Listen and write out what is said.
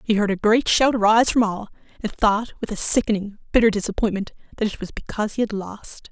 He heard a great shout arise from all, and thought with a sickening, bitter disappointment that it was because he had lost.